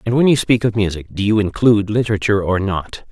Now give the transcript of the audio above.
And when you speak of music, do you include literature or not?